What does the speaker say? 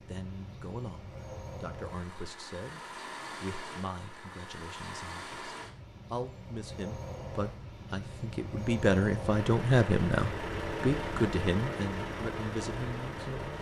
Then go along, Dr. Arnquist said, with my congratulations on it. I'll miss him, but I think it would be better if I don't have him now. Be good to him and let me visit him